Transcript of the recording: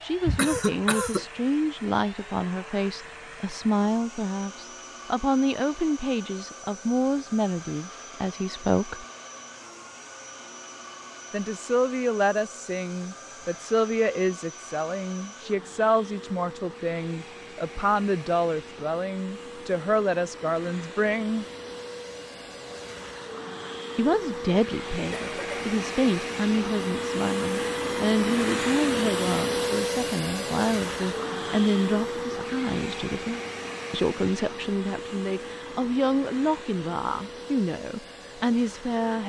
She was looking with a strange light upon her face, a smile perhaps, upon the open pages of Moore's Melodies as he spoke. Then to Sylvia let us sing, that Sylvia is excelling, she excels each mortal thing, upon the dull earth dwelling, to her let us garlands bring. He was deadly pale, with his faint, unpleasant smile, and he returned her glance for a second wildly, and then dropped his eyes to the ground. Your conception, Captain Lake, of young Lochinvar, you know, and his fair